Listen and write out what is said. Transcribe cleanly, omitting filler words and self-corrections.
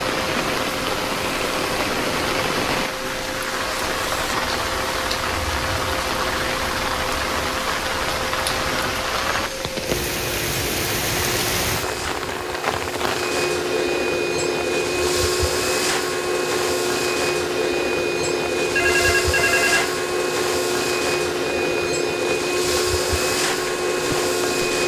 (no speech)